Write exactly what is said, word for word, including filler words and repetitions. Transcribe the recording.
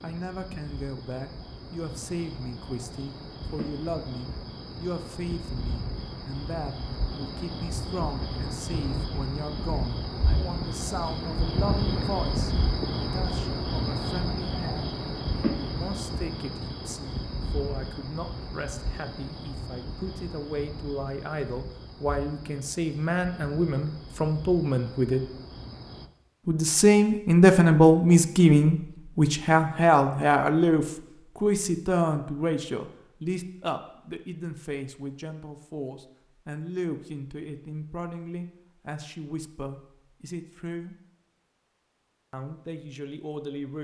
I never can go back. You have saved me, Christy, for you love me. You have faith in me, and that will keep me strong and safe when you're gone. I want the sound of a loving voice, the touch of a friendly hand. You must take it, Gypsy, for I could not rest happy if I put it away to lie idle, while you can save men and women from torment with it. With the same indefinable misgiving which had held her aloof, Christy turned to Rachel, lifted up the hidden face with gentle force, and looked into it imploringly as she whispered, "Is it true?" They usually orderly